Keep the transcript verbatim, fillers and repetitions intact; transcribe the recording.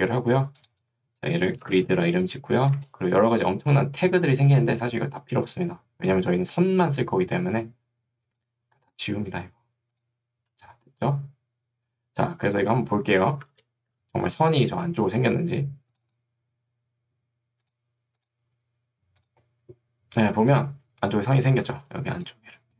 하고요. 자, 얘를 그리드라 이름 짓고요. 그리고 여러 가지 엄청난 태그들이 생기는데 사실 이거 다 필요 없습니다. 왜냐면 저희는 선만 쓸 거기 때문에 지웁니다, 이거. 자, 됐죠? 자, 그래서 이거 한번 볼게요. 정말 선이 저 안쪽으로 생겼는지. 네, 보면 안쪽에 선이 생겼죠. 여기 안쪽에.